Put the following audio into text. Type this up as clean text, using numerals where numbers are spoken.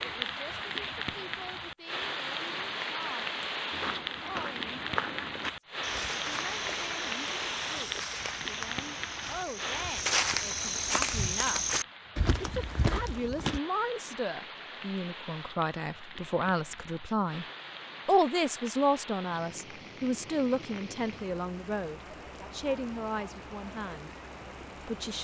Fabulous monster, the unicorn cried out before Alice could reply. All this was lost on Alice, who was still looking intently along the road, shading her eyes with one hand, but she